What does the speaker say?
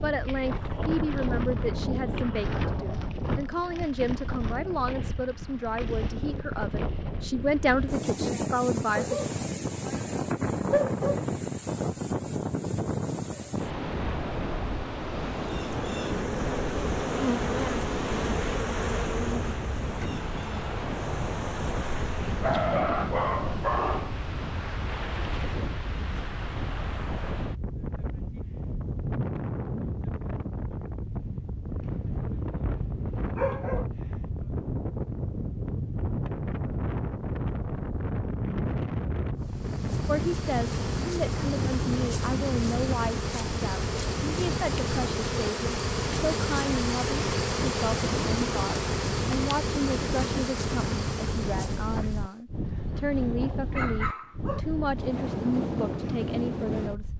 But at length, Phoebe remembered that she had some baking to do, and calling on Jim to come right along and split up some dry wood to heat her oven, she went down to the kitchen, followed by her... For he says, "Him that cometh unto me I will in no wise cast out." And he is such a precious Savior, so kind and loving, himself his own thought, and watching the expression of his countenance as he ran on and on, turning leaf after leaf, too much interested in his book to take any further notice.